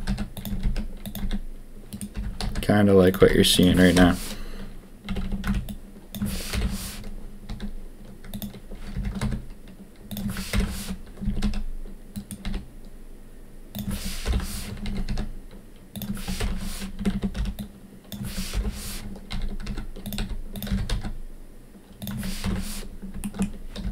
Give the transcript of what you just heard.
Kind of like what you're seeing right now.